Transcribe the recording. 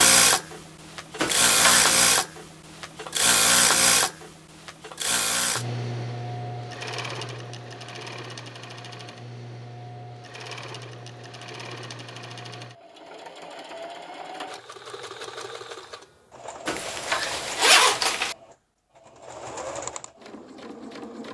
(no speech)